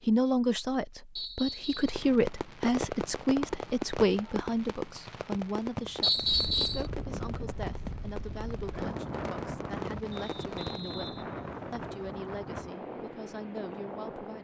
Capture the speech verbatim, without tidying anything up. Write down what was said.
He no longer saw it, but he could hear it as it squeezed its way behind the books on one of the shelves. He spoke of his uncle's death and of the valuable collection of books that had been left to him in the will. "Left you any legacy, because I know you're well provided."